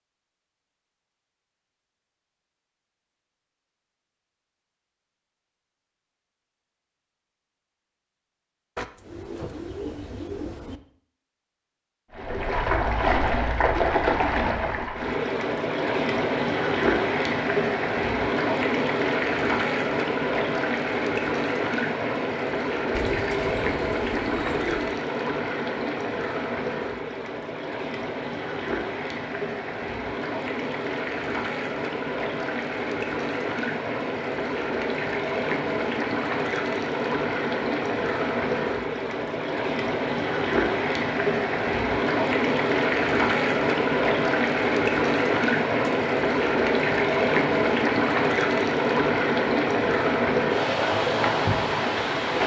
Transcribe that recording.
(no speech)